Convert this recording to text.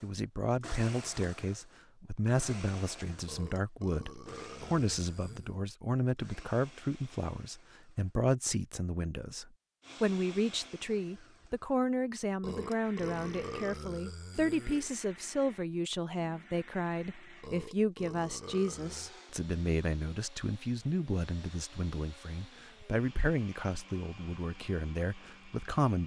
It was a broad paneled staircase with massive balustrades of some dark wood, cornices above the doors ornamented with carved fruit and flowers, and broad seats in the windows. When we reached the tree, the coroner examined the ground around it carefully. 30 pieces of silver you shall have, they cried, if you give us Jesus. It had been made, I noticed, to infuse new blood into this dwindling frame by repairing the costly old woodwork here and there with common